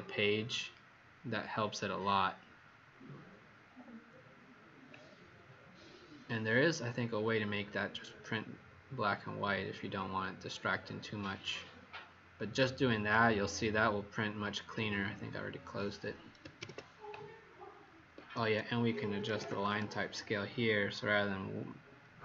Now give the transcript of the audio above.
page. That helps it a lot. And there is, I think, a way to make that just print black and white if you don't want it distracting too much. But just doing that, you'll see that will print much cleaner. I think I already closed it. Oh yeah, and we can adjust the line type scale here, so rather than